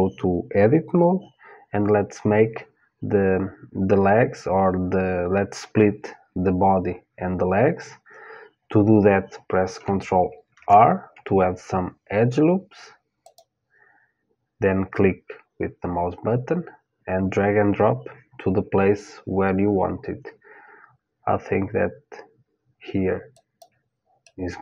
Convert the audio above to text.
to edit mode, and let's make the legs, or let's split the body and the legs. To do that, press Ctrl R to add some edge loops, then click with the mouse button and drag and drop to the place where you want it. I think that here is